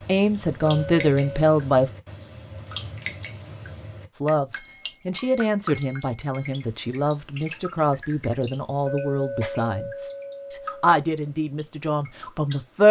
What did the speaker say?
Ames had gone thither impelled by love, and she had answered him by telling him that she loved Mr. Crosbie better than all the world besides. "I did indeed, Mr. John, from the first.